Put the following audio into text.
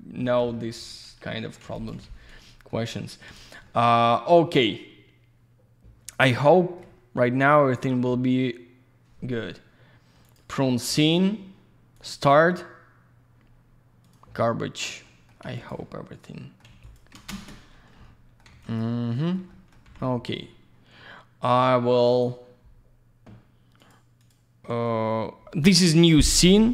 know this kind of problems, questions. Okay. I hope right now everything will be good. Prune scene, start, garbage. I hope everything. Okay. I will. This is new scene.